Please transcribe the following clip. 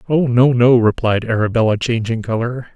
"Oh, no, no," replied Arabella, changing color.